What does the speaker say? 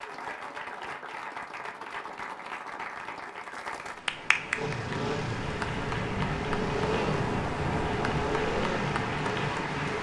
(no speech)